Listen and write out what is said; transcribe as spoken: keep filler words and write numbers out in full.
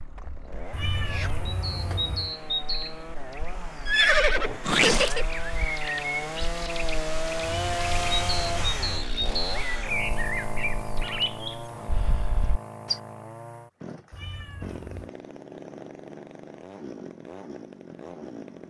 (no speech)